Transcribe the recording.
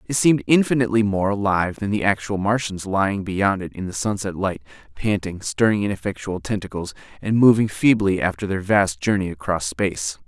It seemed infinitely more alive than the actual Martians lying beyond it in the sunset light, panting, stirring ineffectual tentacles, and moving feebly after their vast journey across space.